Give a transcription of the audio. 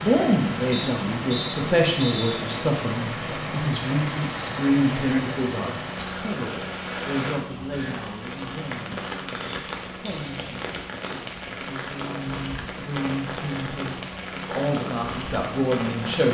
Then, they tell me, this professional worker suffering because recent screen appearances are terrible. The result of late hours and all the gossip about Gordon and show